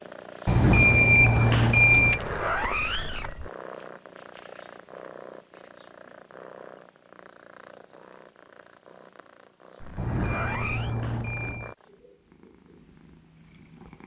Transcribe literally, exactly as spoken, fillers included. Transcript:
(no speech)